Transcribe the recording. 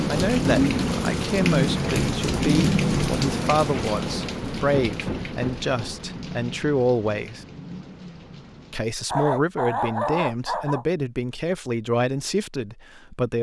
I know that I care most that he should be what his father was, brave and just and true always. In case a small river had been dammed and the bed had been carefully dried and sifted, but there